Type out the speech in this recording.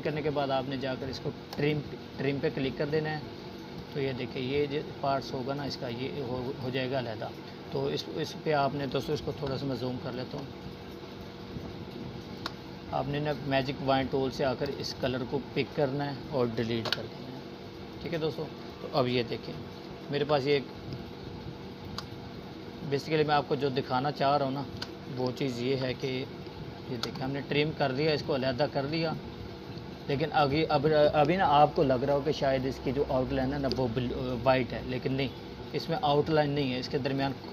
करने के बाद आपने जाकर इसको ट्रिम पे क्लिक कर देना है। तो ये देखिए ये जो पार्ट्स होगा ना इसका ये हो जाएगा अलहदा। तो इस पे आपने दोस्तों इसको थोड़ा सा मैं जूम कर लेता हूँ। आपने ना मैजिक वाइन टूल से आकर इस कलर को पिक करना है और डिलीट कर देना है। ठीक है दोस्तों। तो अब ये देखें मेरे पास ये बेसिकली मैं आपको जो दिखाना चाह रहा हूँ ना वो चीज़ ये है कि ये देखिए हमने ट्रिम कर दिया, इसको अलहदा कर दिया। लेकिन अभी ना आपको लग रहा हो कि शायद इसकी जो आउटलाइन है ना वो वाइट है, लेकिन नहीं, इसमें आउटलाइन नहीं है, इसके दरमियान